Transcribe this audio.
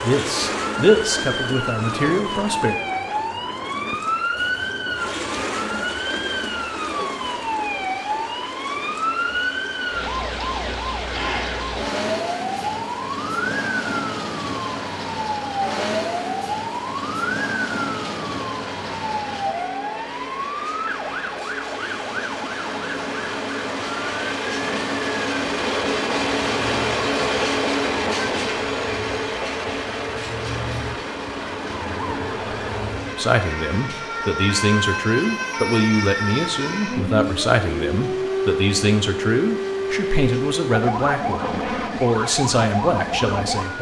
This coupled with our material prosperity. Citing them, that these things are true, but will you let me assume, without reciting them, that these things are true? She painted was a rather black one, or since I am black, shall I say